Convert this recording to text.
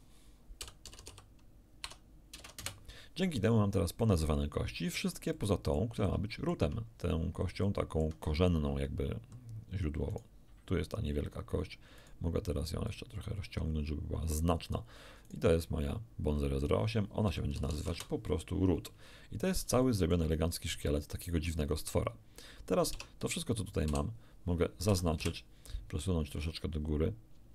Dzięki temu mam teraz ponazywane kości, wszystkie poza tą, która ma być rootem, tą kością taką korzenną, jakby źródłową. Tu jest ta niewielka kość, mogę teraz ją jeszcze trochę rozciągnąć, żeby była znaczna. I to jest moja Bone 008, ona się będzie nazywać po prostu root. I to jest cały zrobiony elegancki szkielet takiego dziwnego stwora. Teraz to wszystko, co tutaj mam, mogę zaznaczyć, przesunąć troszeczkę do góry